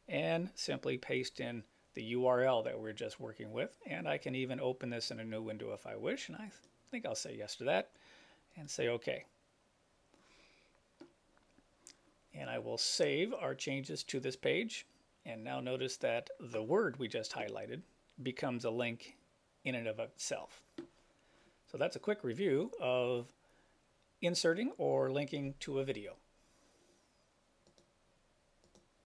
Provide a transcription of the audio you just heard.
and simply paste in the URL that we're just working with. And I can even open this in a new window if I wish, and I think I'll say yes to that and say OK. And I will save our changes to this page. And now notice that the word we just highlighted becomes a link in and of itself. So that's a quick review of inserting or linking to a video.